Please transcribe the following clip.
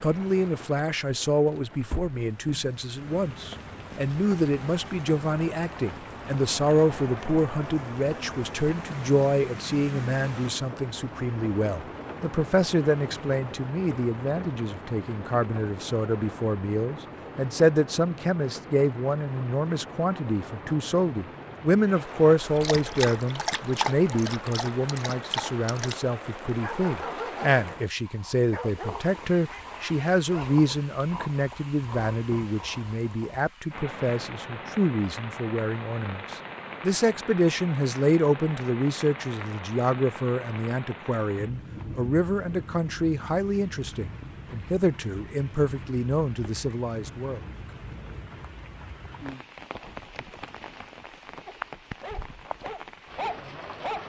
Suddenly in a flash I saw what was before me in 2 senses at once, and knew that it must be Giovanni acting, and the sorrow for the poor hunted wretch was turned to joy at seeing a man do something supremely well. The professor then explained to me the advantages of taking carbonate of soda before meals, and said that some chemists gave one an enormous quantity for 2 soldi. Women, of course, always wear them, which may be because a woman likes to surround herself with pretty things, and if she can say that they protect her, she has a reason unconnected with vanity which she may be apt to profess is her true reason for wearing ornaments. This expedition has laid open to the researches of the geographer and the antiquarian a river and a country highly interesting, and hitherto imperfectly known to the civilized world.